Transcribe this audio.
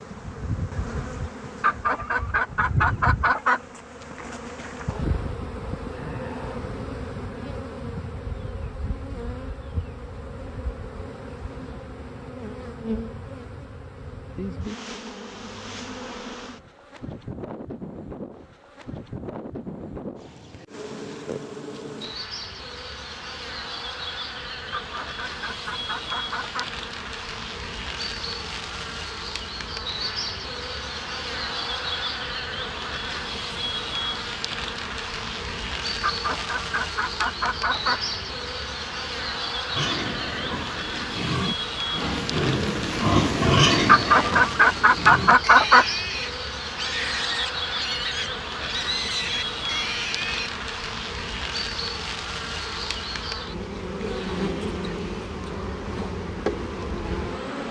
(no speech)